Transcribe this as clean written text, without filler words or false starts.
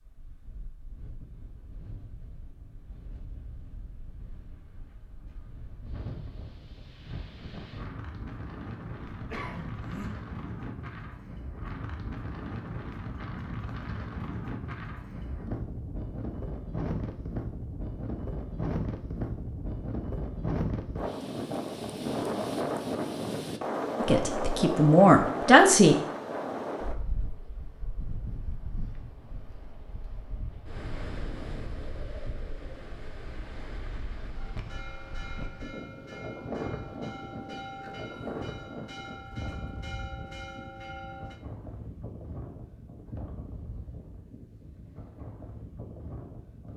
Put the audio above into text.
To keep them warm. Dancy!